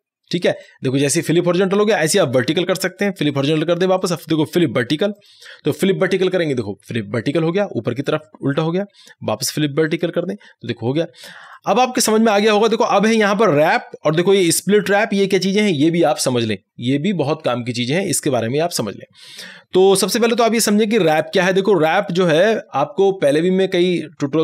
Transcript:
ठीक है, देखो जैसे फ्लिप हॉरिजॉन्टल हो गया ऐसे आप वर्टिकल कर सकते हैं। फ्लिप हॉरिजॉन्टल कर दे वापस, अब देखो फ्लिप वर्टिकल, तो फ्लिप वर्टिकल करेंगे, देखो फ्लिप वर्टिकल हो गया, ऊपर की तरफ उल्टा हो गया, वापस फ्लिप वर्टिकल कर दें तो देखो हो गया। अब आपके समझ में आ गया होगा। देखो अब है यहाँ पर रैप, और देखो ये स्प्लिट रैप, ये क्या चीजें हैं ये भी आप समझ लें, ये भी बहुत काम की चीजें हैं, इसके बारे में आप समझ लें। तो सबसे पहले तो आप ये समझें कि रैप क्या है। देखो रैप जो है आपको पहले भी मैं कई ट्यूटोरियल